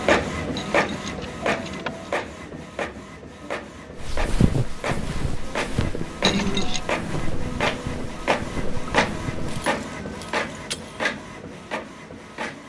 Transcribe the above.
(no speech)